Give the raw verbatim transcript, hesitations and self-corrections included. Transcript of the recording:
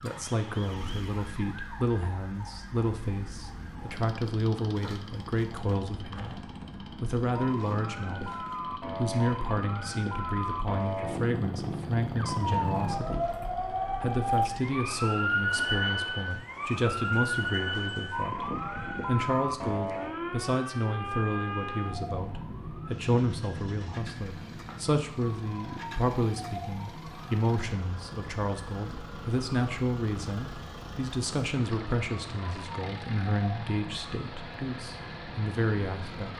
That slight girl with her little feet, little hands, little face, attractively overweighted by great coils of hair, with a rather large mouth, whose mere parting seemed to breathe upon you the fragrance of frankness and generosity, had the fastidious soul of an experienced woman. She jested most agreeably, they thought, and Charles Gould, besides knowing thoroughly what he was about, had shown himself a real hustler. Such were the, properly speaking, emotions of Charles Gould. For this natural reason, these discussions were precious to Missus Gould in her engaged state, in the very aspect